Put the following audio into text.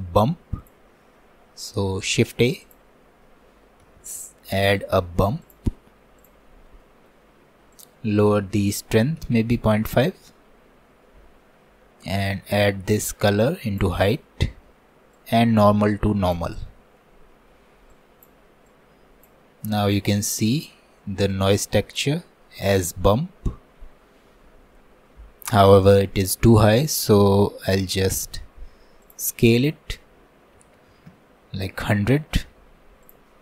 bump. So Shift A, add a bump, lower the strength maybe 0.5 and add this color into height and normal to normal. Now you can see the noise texture as bump. However, it is too high, so I'll just scale it like 100